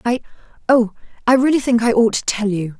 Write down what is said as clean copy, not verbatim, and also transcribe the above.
I really think I ought to tell you.